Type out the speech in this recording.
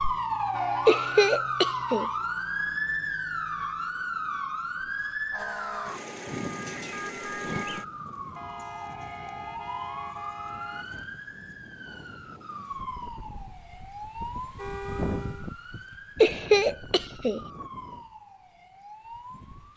(no speech)